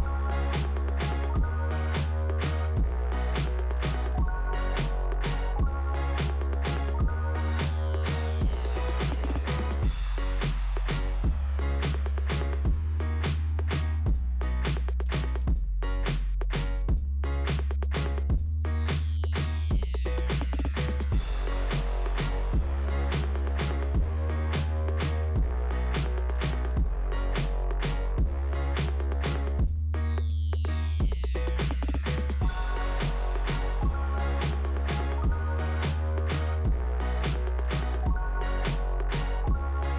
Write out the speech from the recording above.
(no speech)